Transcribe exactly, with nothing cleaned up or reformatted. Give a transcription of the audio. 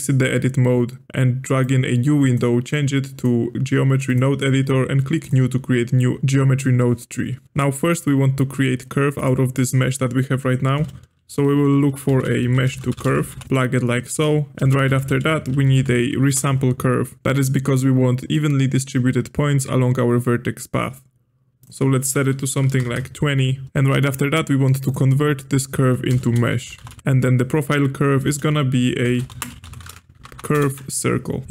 exit the edit mode and drag in a new window, change it to geometry node editor and click new to create new geometry node tree. Now first we want to create curve out of this mesh that we have right now. So we will look for a mesh to curve, plug it like so, and right after that we need a resample curve. That is because we want evenly distributed points along our vertex path. So let's set it to something like twenty, and right after that we want to convert this curve into mesh. And then the profile curve is gonna be a curve circle.